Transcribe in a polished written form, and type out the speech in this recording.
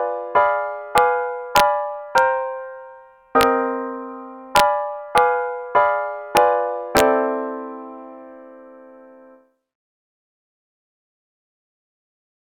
(no speech)